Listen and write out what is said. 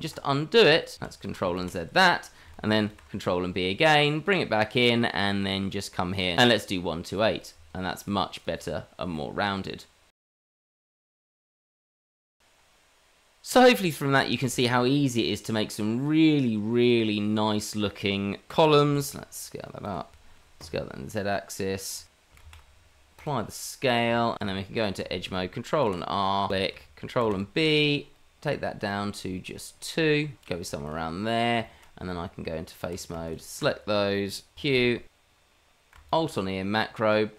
just undo it. That's Control and Z that, and then Control and B again, bring it back in, and then just come here, and let's do 1 to 8, and that's much better and more rounded. So hopefully from that you can see how easy it is to make some really, really nice looking columns. Let's scale that up, scale that in the Z-axis, apply the scale, and then we can go into edge mode, Control and R, click, Control and B, take that down to just 2, go somewhere around there, and then I can go into face mode, select those, Q, Alt on ear macro,